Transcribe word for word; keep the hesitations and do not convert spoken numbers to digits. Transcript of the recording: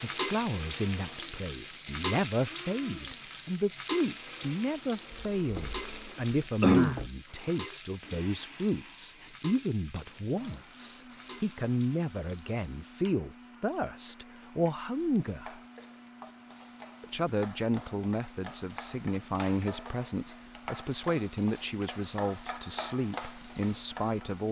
The flowers in that place never fade, and the fruits never fail. And if a man taste of those fruits, even but once, he can never again feel thirst or hunger. Such other gentle methods of signifying his presence as persuaded him that she was resolved to sleep, in spite of all